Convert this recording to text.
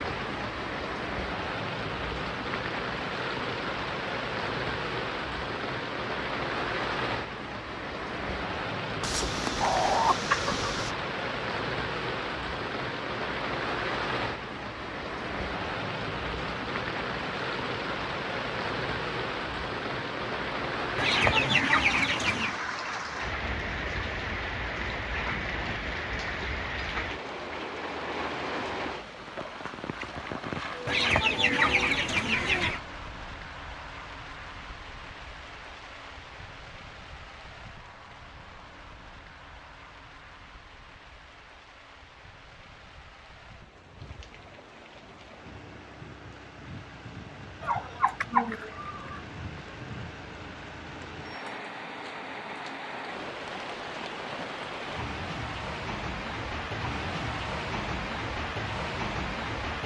(no speech)